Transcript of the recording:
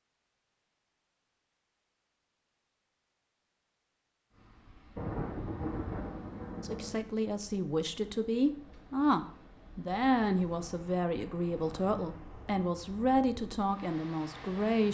It's exactly as he wished it to be? Ah, then he was a very agreeable turtle, and was ready to talk in the most gracious